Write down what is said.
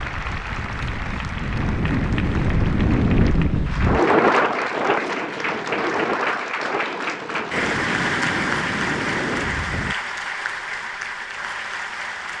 (no speech)